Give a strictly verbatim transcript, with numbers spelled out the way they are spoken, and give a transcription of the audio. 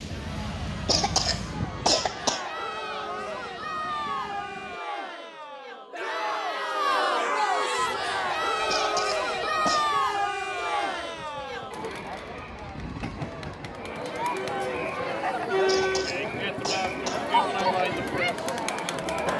(no speech)